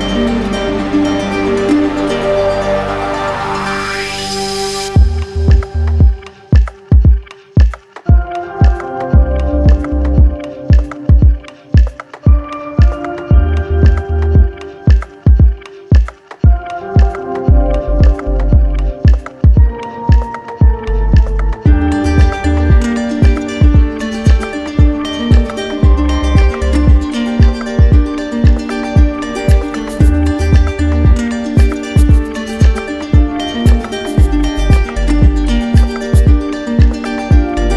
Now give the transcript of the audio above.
(no speech)